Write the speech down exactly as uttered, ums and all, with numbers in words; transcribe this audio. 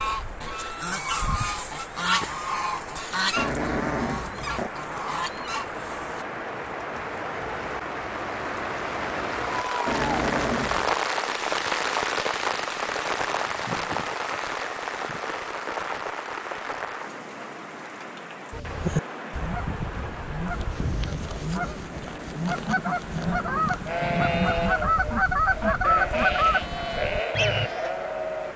(no speech)